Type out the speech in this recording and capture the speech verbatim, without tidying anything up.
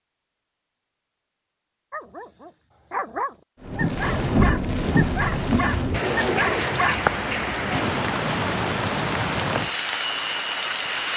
(no speech)